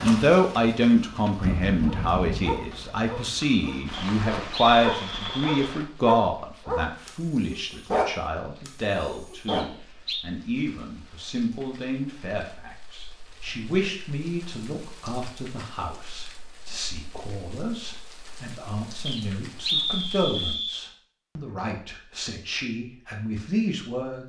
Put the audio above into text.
And though I don't comprehend how it is, I perceive you have acquired a degree of regard for that foolish little child, Adele, too, and even for simple Dame Fairfax. She wished me to look after the house, to see callers, and answer notes of condolence. "The right," said she, and with these words